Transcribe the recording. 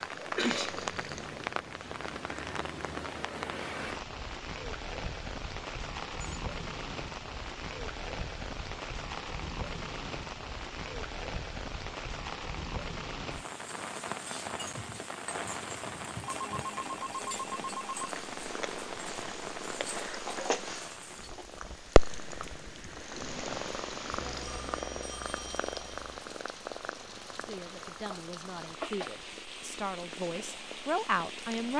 That the dummy was not included. Startled voice. Row out. I am